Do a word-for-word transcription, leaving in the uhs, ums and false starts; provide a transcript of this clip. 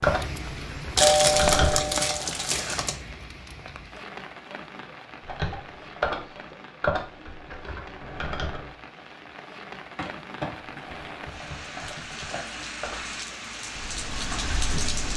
(no speech)